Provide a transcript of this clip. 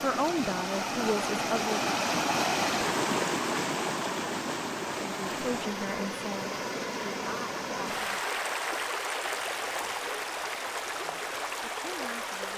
her own daughter, who was as ugly as reproaching her and said,